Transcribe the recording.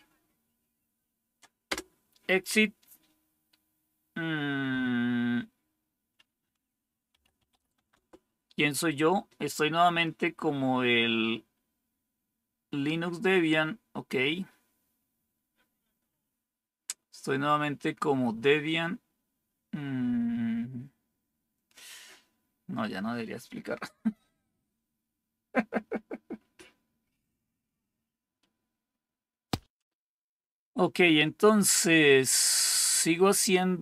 Exit. ¿Quién soy yo? Estoy nuevamente como el Linux Debian. Ok. Estoy nuevamente como Debian. No, ya no debería explicar. Ok, entonces sigo haciendo